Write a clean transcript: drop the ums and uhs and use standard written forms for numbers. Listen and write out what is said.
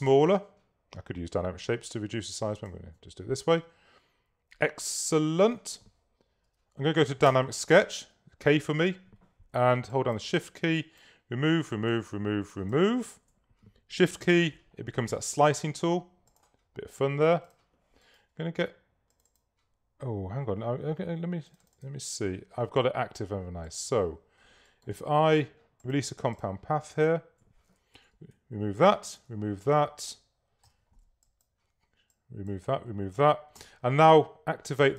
smaller. I could use dynamic shapes to reduce the size, but I'm going to just do it this way. Excellent. I'm going to go to dynamic sketch, K for me, and hold down the shift key, remove, remove, remove, remove. Shift key, it becomes that slicing tool. Bit of fun there. I'm going to get, oh, hang on, okay, let me see. I've got it active, haven't I? So if I release a compound path here, remove that, remove that, remove that, remove that, and now activate